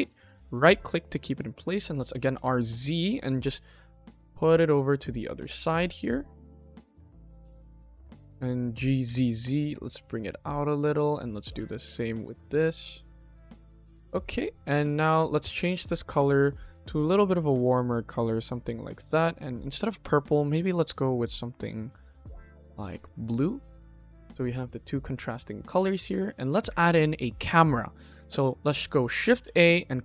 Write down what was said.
right click to keep it in place, and let's again RZ and just put it over to the other side here. And GZZ, let's bring it out a little, and let's do the same with this. Okay, and now let's change this color to a little bit of a warmer color, something like that. And instead of purple, maybe let's go with something like blue. So we have the two contrasting colors here, and let's add in a camera. So let's go Shift A and